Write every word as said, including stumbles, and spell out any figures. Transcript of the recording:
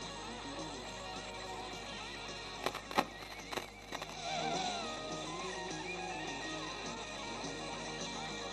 (no speech)